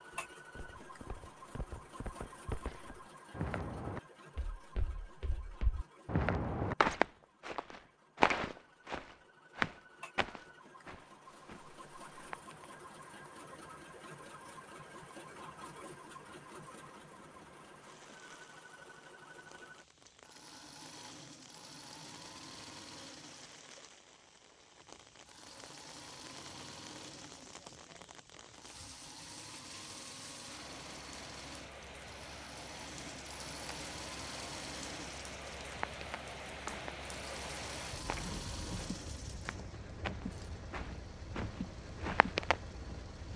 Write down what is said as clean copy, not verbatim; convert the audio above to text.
(no speech)